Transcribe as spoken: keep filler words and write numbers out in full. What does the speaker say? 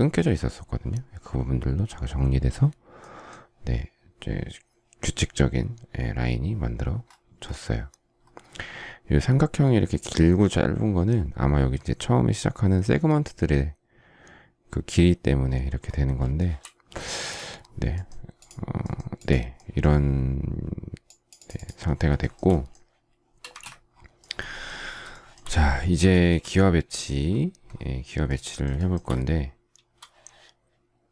끊겨져 있었었거든요. 그 부분들도 잘 정리돼서 네, 이제 규칙적인 예, 라인이 만들어졌어요. 이 삼각형이 이렇게 길고 짧은 거는 아마 여기 이제 처음에 시작하는 세그먼트들의 그 길이 때문에 이렇게 되는 건데, 네, 어, 네, 이런 네, 상태가 됐고, 자, 이제 기와 배치, 예, 기와 배치를 해볼 건데,